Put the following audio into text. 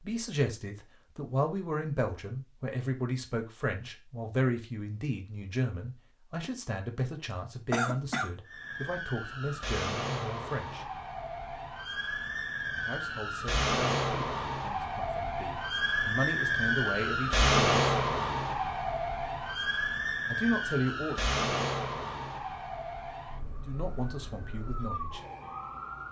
Lee suggested that while we were in Belgium, where everybody spoke French, while very few indeed knew German, I should stand a better chance of being understood if I talked less German and more French. The household certainly answered my friend B, and money is turned away at each place. I do not tell you all. I do not want to swamp you with knowledge.